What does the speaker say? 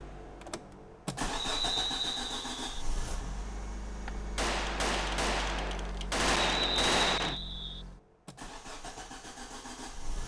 (no speech)